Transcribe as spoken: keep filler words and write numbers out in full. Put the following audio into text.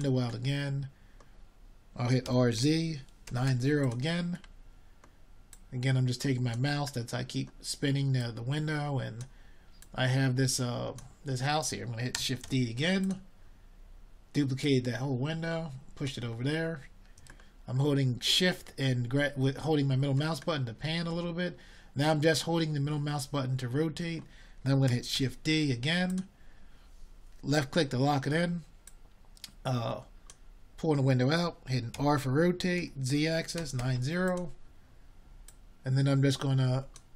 No out again. I'll hit R Z, nine zero again. Again, I'm just taking my mouse as I keep spinning the, the window, and I have this uh, this house here. I'm going to hit Shift D again. Duplicate that whole window, pushed it over there. I'm holding Shift and with holding my middle mouse button to pan a little bit. Now I'm just holding the middle mouse button to rotate. Then I'm going to hit Shift D again. Left click to lock it in. Uh, pulling the window out. Hitting R for rotate. Z axis nine zero. And then I'm just going to